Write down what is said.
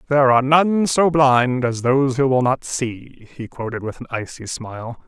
"There are none so blind as those who will not see," he quoted with an icy smile.